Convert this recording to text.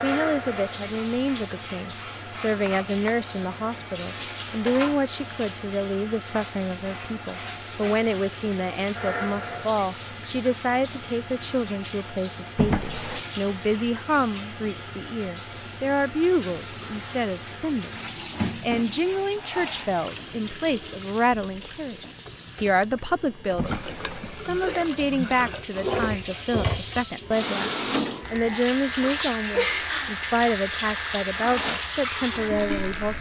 Queen Elizabeth had remained with the king, serving as a nurse in the hospital and doing what she could to relieve the suffering of her people. But when it was seen that Antwerp must fall, she decided to take her children to a place of safety. No busy hum greets the ear. There are bugles instead of spindles, and jingling church bells in place of rattling carriages. Here are the public buildings, some of them dating back to the times of Philip II. And the Germans moved onward, in spite of attacks by the Belgians that temporarily halted